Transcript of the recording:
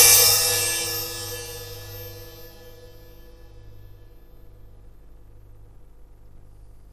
(no speech)